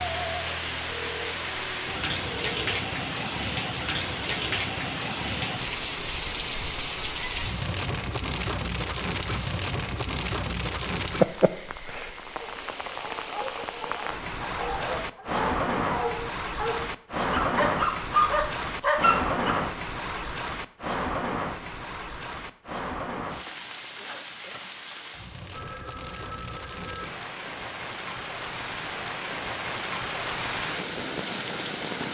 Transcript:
(no speech)